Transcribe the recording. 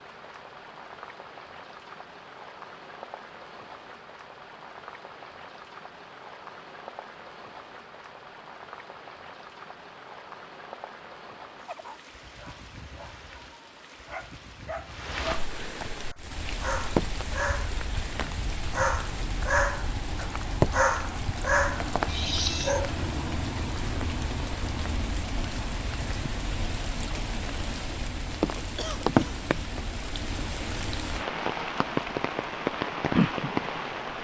(no speech)